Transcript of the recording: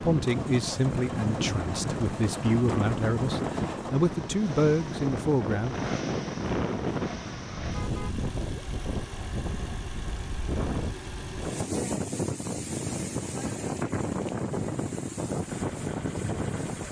Ponting is simply entranced with this view of Mount Erebus, and with the two bergs in the foreground.